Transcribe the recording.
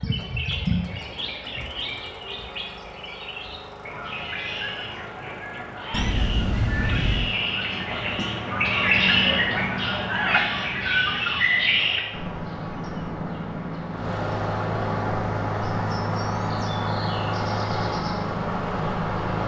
(no speech)